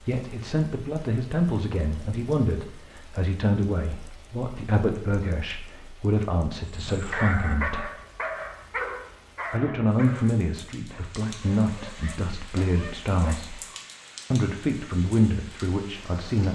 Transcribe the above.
Yet it sent the blood to his temples again, and he wondered, as he turned away, what the Abbot Bergersh would have answered to so frank an matter. I looked on an unfamiliar street of black night and dust-bleared stars, 100 feet from the window through which I'd seen that